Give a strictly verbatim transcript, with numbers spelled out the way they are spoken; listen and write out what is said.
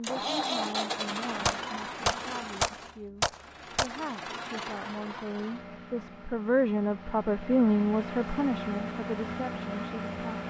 This moment in life must have troubled you. Perhaps, she thought mournfully, this perversion of proper feeling was her punishment for the deception she had cast